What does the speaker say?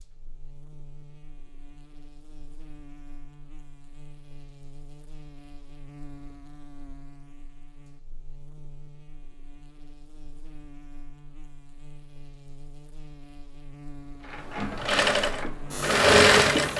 (no speech)